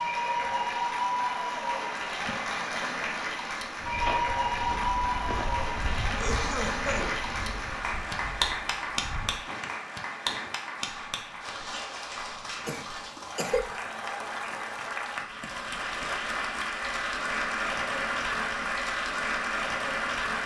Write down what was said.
(no speech)